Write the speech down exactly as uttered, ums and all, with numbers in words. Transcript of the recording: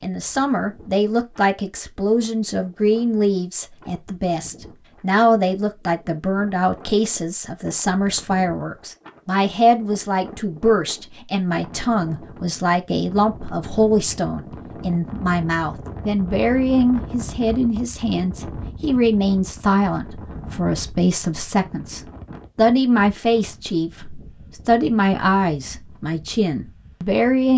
In the summer they looked like explosions of green leaves at the best. Now they looked like the burned out cases of the summer's fireworks. My head was like to burst, and my tongue was like a lump of holystone in my mouth." Then, burying his head in his hands, he remained silent for a space of seconds. "Study my face, Chief. Study my eyes, my chin." Burying